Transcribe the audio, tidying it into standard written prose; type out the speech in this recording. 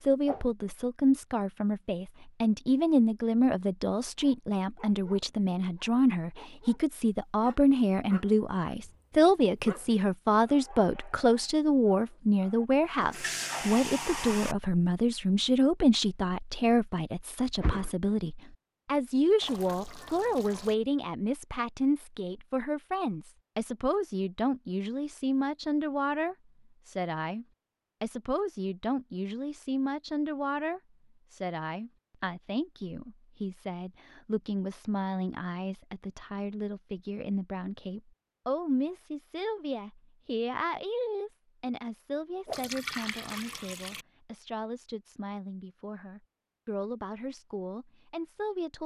Sylvia pulled the silken scarf from her face, and even in the glimmer of the dull street lamp under which the man had drawn her, he could see the auburn hair and blue eyes. Sylvia could see her father's boat close to the wharf near the warehouse. What if the door of her mother's room should open, she thought, terrified at such a possibility. As usual, Flora was waiting at Miss Patten's gate for her friends. "I suppose you don't usually see much underwater?" said I. "I suppose you don't usually see much underwater?" said I. "Thank you," he said, looking with smiling eyes at the tired little figure in the brown cape. "Oh, Missy Sylvia, here I is!" And as Sylvia set her candle on the table, Estralla stood smiling before her, girl about her school, and Sylvia told